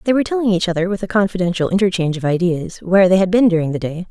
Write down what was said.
They were telling each other with a confidential interchange of ideas where they had been during the day,